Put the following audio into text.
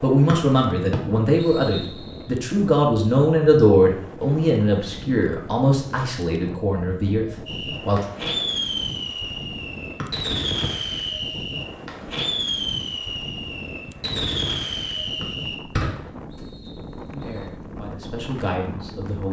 But we must remember that when they were uttered, the true God was known and adored only in an obscure, almost isolated corner of the earth. There, by the special guidance of the Holy